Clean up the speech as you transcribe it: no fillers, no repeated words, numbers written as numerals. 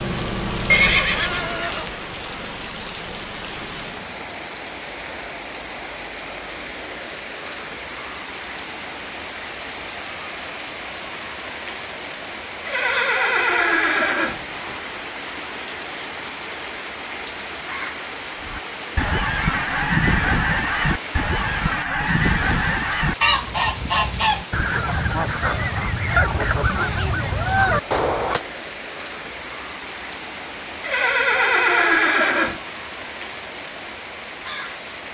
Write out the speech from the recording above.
(no speech)